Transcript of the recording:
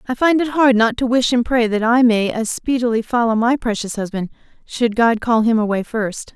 I find it hard not to wish and pray that I may as speedily follow my precious husband, should God call him away first.